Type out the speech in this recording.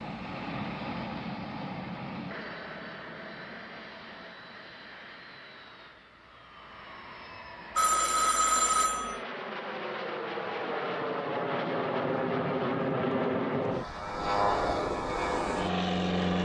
(no speech)